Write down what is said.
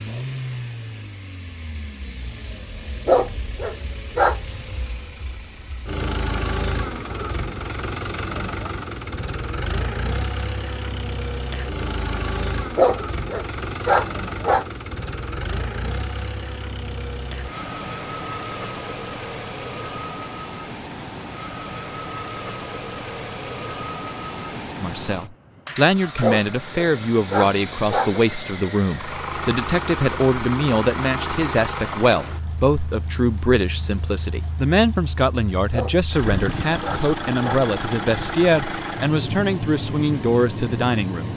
Marcel. Lanyard commanded a fair view of Roddy across the waist of the room. The detective had ordered a meal that matched his aspect well, both of true British simplicity. The man from Scotland Yard had just surrendered hat, coat, and umbrella to the vestiaire and was turning through swinging doors to the dining room.